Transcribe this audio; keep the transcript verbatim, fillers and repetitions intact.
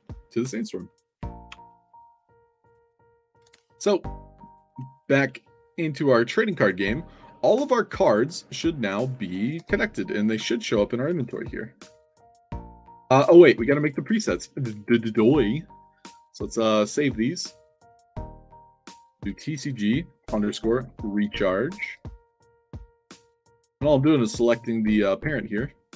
to the Sandstorm. So, back into our trading card game, all of our cards should now be connected, and they should show up in our inventory here. Uh, oh wait, we got to make the presets. So let's uh, save these. Do T C G underscore recharge. And all I'm doing is selecting the uh, parent here.